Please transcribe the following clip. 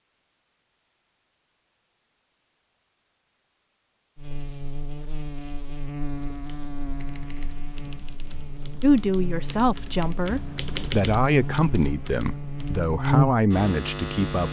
You do yourself, Jumper. That I accompanied them, though how I managed to keep up